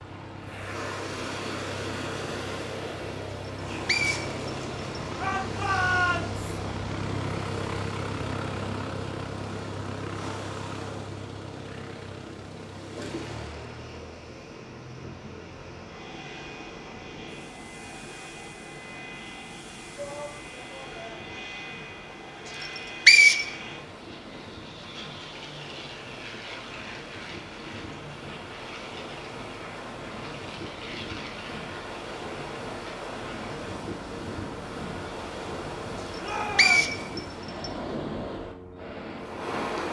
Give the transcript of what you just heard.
(no speech)